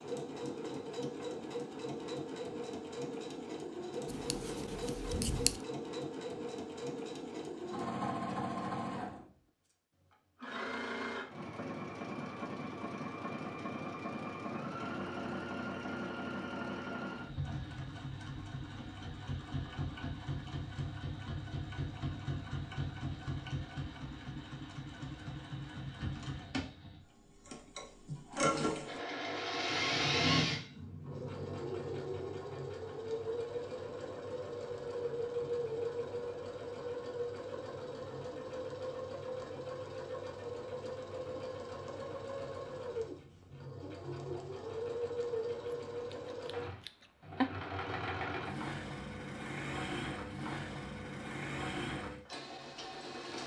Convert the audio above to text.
(no speech)